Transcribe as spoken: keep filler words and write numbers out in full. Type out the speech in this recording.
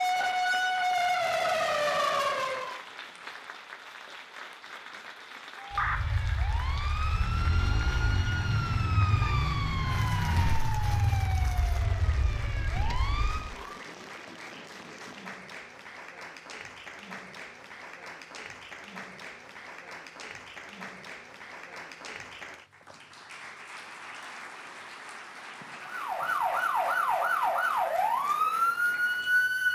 (no speech)